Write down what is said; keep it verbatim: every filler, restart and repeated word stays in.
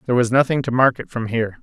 There was nothing to mark it from here.